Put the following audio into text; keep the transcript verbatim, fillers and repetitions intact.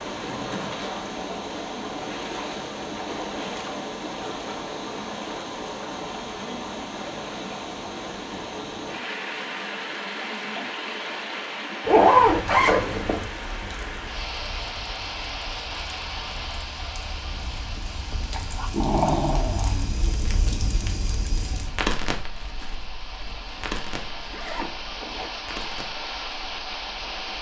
(no speech)